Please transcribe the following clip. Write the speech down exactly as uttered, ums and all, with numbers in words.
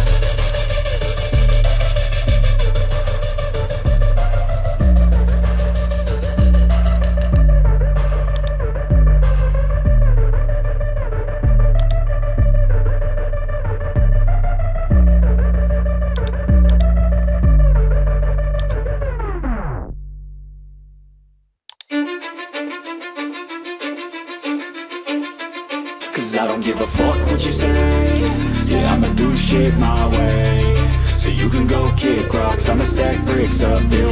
Cause I don't give a fuck what you say. Yeah, I'ma do shit my way. So you can go kick rocks, I'ma stack bricks up, build